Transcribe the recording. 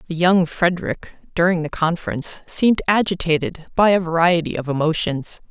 The young Frederick, during the conference, seemed agitated by a variety of emotions.